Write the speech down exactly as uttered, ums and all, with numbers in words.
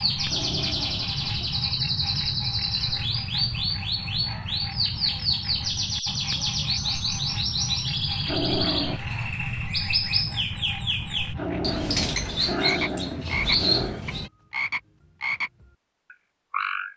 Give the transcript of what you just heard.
(no speech)